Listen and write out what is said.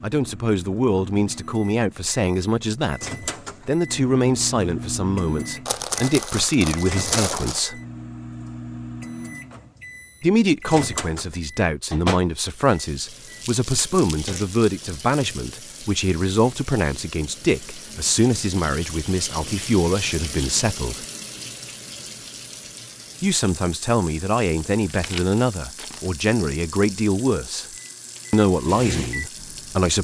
I don't suppose the world means to call me out for saying as much as that. Then the two remained silent for some moments, and Dick proceeded with his eloquence. The immediate consequence of these doubts in the mind of Sir Francis was a postponement of the verdict of banishment which he had resolved to pronounce against Dick as soon as his marriage with Miss Altifiorla should have been settled. You sometimes tell me that I ain't any better than another, or generally a great deal worse. You know what lies mean, and I suppose